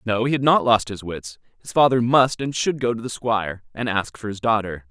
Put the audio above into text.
No, he had not lost his wits. His father must and should go to the squire and ask for his daughter.